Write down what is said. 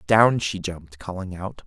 Down she jumped, calling out,